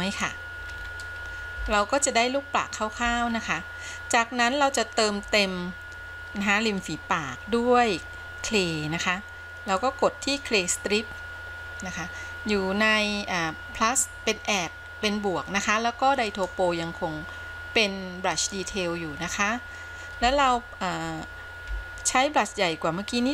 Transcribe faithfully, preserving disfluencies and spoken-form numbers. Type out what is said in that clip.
อยค่ะเราก็จะได้ลูกปากคร่าวๆนะคะจากนั้นเราจะเติมเต็มนะคะริมฝีปากด้วยเคลนะคะเราก็กดที่เคลสตริปนะคะอยู่ในอ่า plus เป็นแอดเป็นบวกนะคะแล้วก็ไดโทโปยังคงเป็น brush detail อยู่นะคะแล้วเราใช้บลัชใหญ่กว่าเมื่อกี้นี้